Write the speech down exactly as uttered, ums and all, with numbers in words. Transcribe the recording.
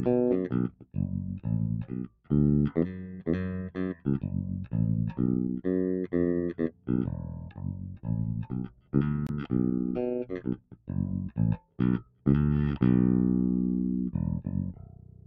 (no speech)